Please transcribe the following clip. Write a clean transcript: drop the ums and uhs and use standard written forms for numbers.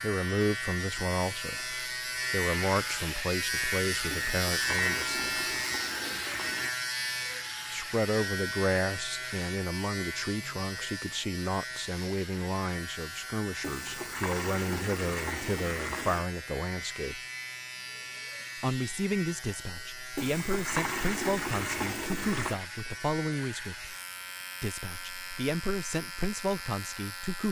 They were moved from this one also. They were marched from place to place with apparent aimlessness. Spread over the grass and in among the tree trunks, he could see knots and waving lines of skirmishers who were running hither and thither and firing at the landscape. On receiving this dispatch, the Emperor sent Prince Volkonsky to Kutuzov with the following rescript. Dispatch. The Emperor sent Prince Volkonsky to Kutuzov